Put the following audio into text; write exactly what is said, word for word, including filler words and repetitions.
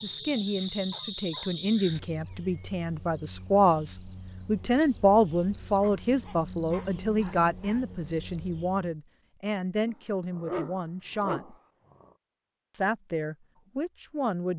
The skin he intends to take to an Indian camp to be tanned by the squaws. Lieutenant Baldwin followed his buffalo until he got in the position he wanted, and then killed him with one shot. Sat there. Which one would